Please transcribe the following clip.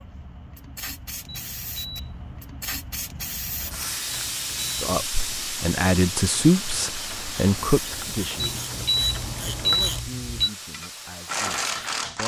up and added to soups and cooked dishes, as well as being eaten as is.